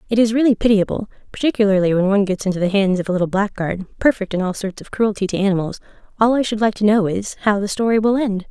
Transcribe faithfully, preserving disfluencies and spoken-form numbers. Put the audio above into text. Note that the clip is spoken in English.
It is really pitiable, particularly when one gets into the hands of a little blackguard, perfect in all sorts of cruelty to animals. All I should like to know is how the story will end.